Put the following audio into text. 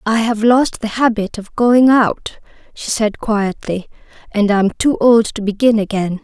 "I have lost the habit of going out," she said quietly, "and I'm too old to begin again."